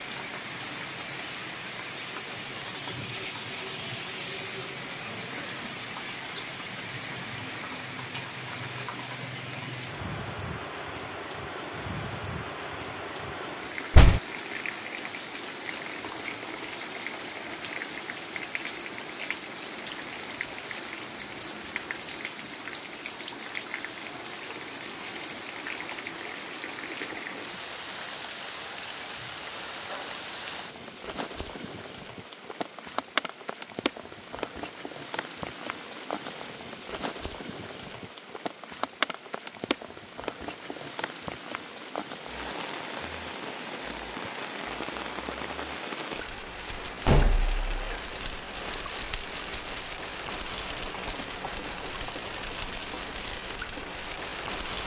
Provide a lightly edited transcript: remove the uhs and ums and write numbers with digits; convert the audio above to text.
(no speech)